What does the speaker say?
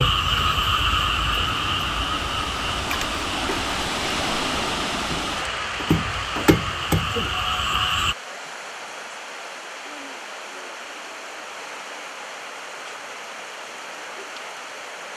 (no speech)